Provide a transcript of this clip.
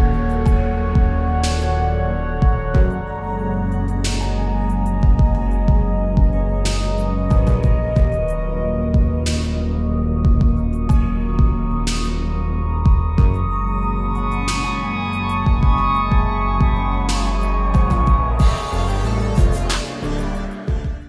(no speech)